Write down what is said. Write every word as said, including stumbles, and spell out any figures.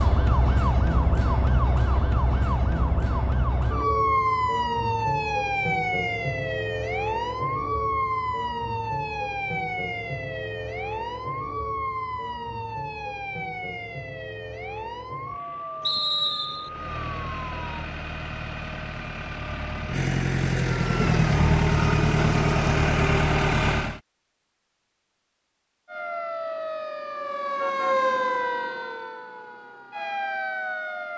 (no speech)